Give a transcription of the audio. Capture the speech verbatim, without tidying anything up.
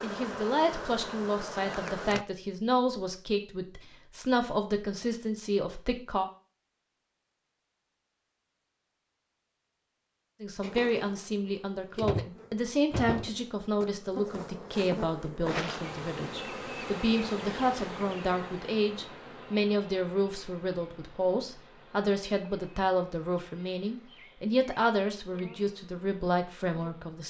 In his delight, Plushkin lost sight of the fact that his nose was caked with snuff of the consistency of thick cotton, some very unseemly underclothing. At the same time, Chichikov noticed a look of decay about the buildings of the village. The beams of the huts had grown dark with age, many of their roofs were riddled with holes, others had but the tile of the roof remaining, and yet others were reduced to the rib-like framework of the